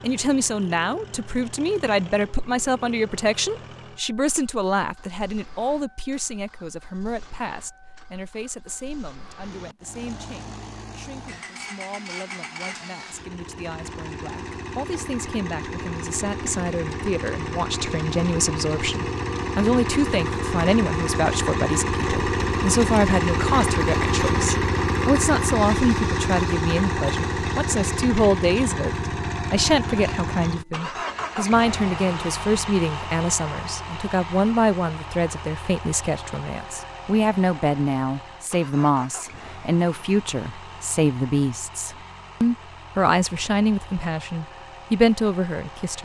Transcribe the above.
And you tell me so now, to prove to me that I'd better put myself under your protection? She burst into a laugh that had in it all the piercing echoes of her Murat past, and her face at the same moment underwent the same change, shrinking into a small, malevolent white mask in which the eyes burned black. All these things came back with him as he sat beside her in the theater and watched her ingenuous absorption. I was only too thankful to find anyone who was vouched for by decent people, and so far I've had no cause to regret my choice. Oh, it's not so often people try to give me any pleasure, much less 2 whole days of it. I shan't forget how kind you've been. His mind turned again to his first meeting with Anna Summers, and took up one by one the threads of their faintly sketched romance. We have no bed now, save the moss, and no future, save the beasts. Her eyes were shining with compassion. He bent over her and kissed her.